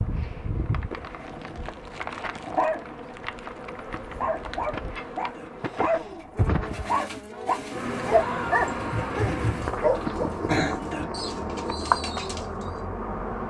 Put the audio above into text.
(no speech)